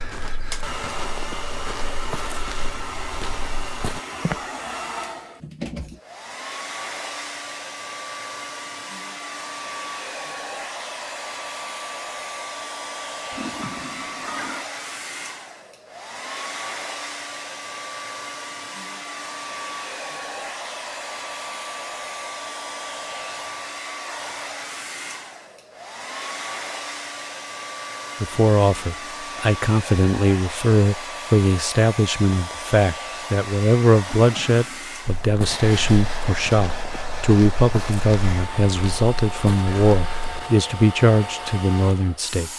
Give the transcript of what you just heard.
Before offer, I confidently refer for the establishment of the fact that whatever of bloodshed, of devastation, or shock to Republican government has resulted from the war is to be charged to the northern state.